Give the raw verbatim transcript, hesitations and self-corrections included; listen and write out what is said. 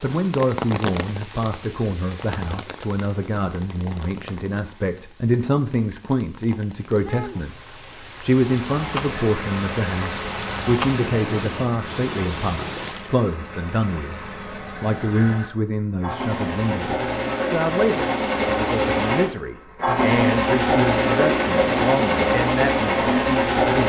But when Dorothy Vaughan had passed a corner of the house to another garden more ancient in aspect, and in some things quaint even to grotesqueness, she was in front of a portion of the house which indicated a far statelier past, closed and done with, like the rooms within those shuttered windows. Child labor, misery, and Christian production, along with ten national